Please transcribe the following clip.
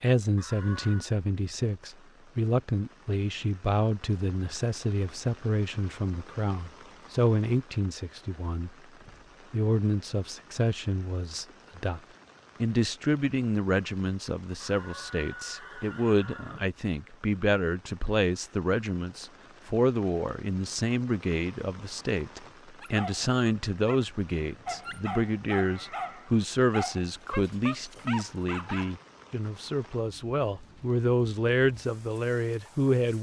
As in 1776, reluctantly she bowed to the necessity of separation from the crown. So in 1861, the ordinance of succession was adopted. In distributing the regiments of the several states, it would, I think, be better to place the regiments for the war in the same brigade of the state, and assign to those brigades the brigadiers whose services could least easily be of surplus wealth, were those lairds of the lariat who had